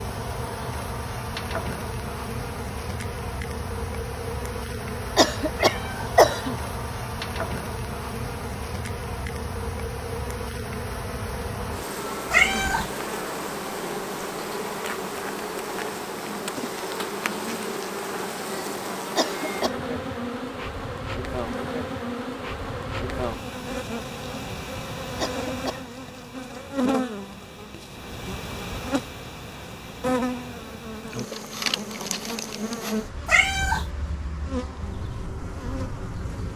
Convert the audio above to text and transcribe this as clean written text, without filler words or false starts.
(no speech)